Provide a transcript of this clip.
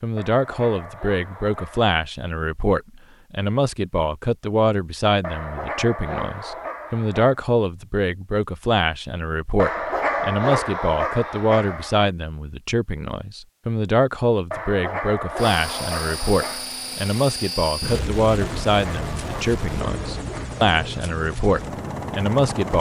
From the dark hull of the brig broke a flash and a report, and a musket ball cut the water beside them with a chirping noise. From the dark hull of the brig broke a flash and a report, and a musket ball cut the water beside them with a chirping noise. From the dark hull of the brig broke a flash and a report, and a musket ball cut the water beside them with a chirping noise. Flash and a report, and a musket ball